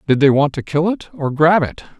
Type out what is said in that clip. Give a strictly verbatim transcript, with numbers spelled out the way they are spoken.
Did they want to kill it or grab it?